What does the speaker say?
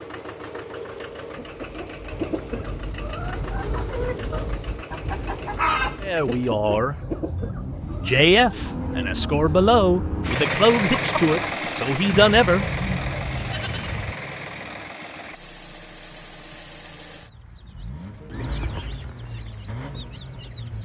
There we are. JF, and a score below, with a clove hitched to it, so he done ever.